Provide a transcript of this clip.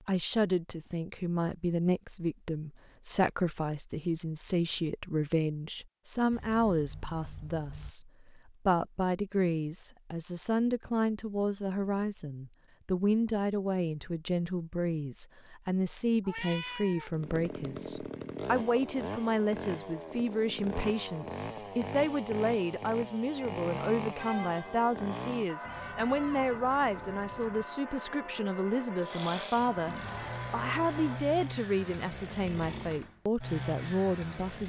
I shuddered to think who might be the next victim, sacrificed to his insatiate revenge. Some hours passed thus, but by degrees, as the sun declined towards the horizon, the wind died away into a gentle breeze, and the sea became free from breakers. I waited for my letters with feverish impatience. If they were delayed, I was miserable and overcome by 1,000 fears, and when they arrived and I saw the superscription of Elizabeth and my father, I hardly dared to read and ascertain my fate. Waters that roared and buffeted